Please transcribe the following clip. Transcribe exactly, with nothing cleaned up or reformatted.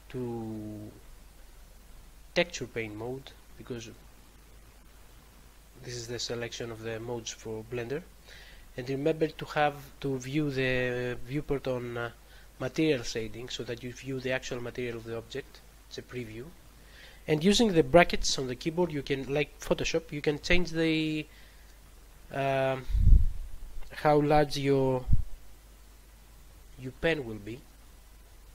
to texture paint mode, because this is the selection of the modes for Blender. And remember to have to view the viewport on uh, material shading, so that you view the actual material of the object. It's a preview. And using the brackets on the keyboard, you can, like Photoshop, you can change the uh, how large your your pen will be.